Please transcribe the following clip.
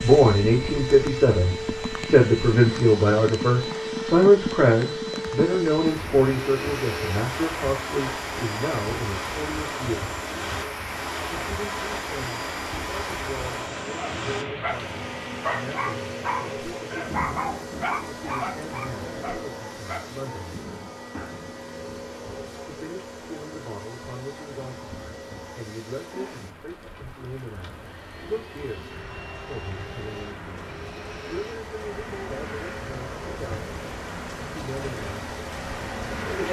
Born in 1857, said the provincial biographer, Cyrus Cragg, better known in sporting circles as the Master of Crossfleet, is now in his 40th year. And he addressed it in straight up and flew around. Look here, told him to the lady. You're going to bring a little bit of that.